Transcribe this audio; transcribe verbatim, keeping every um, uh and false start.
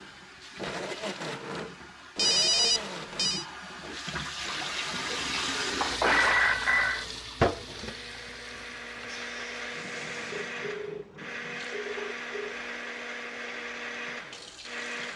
(no speech)